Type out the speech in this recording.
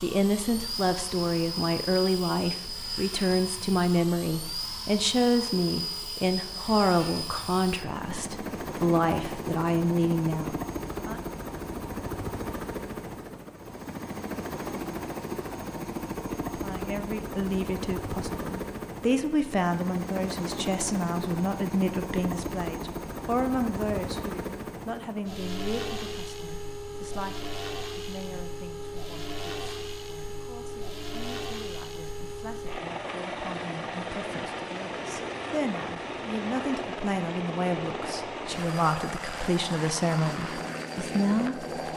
The innocent love story of my early life returns to my memory and shows me, in horrible contrast, the life that I am leading now. Every alleviative possible. These will be found among those whose chests and arms will not admit of being displayed, or among those who, not having been reared to the custom, dislike it, with many other things for want of use. Of course, he materializes and flatters and fall upon him in preference to the others. There now, you have nothing to complain of in the way of looks, she remarked at the completion of the ceremony. As now,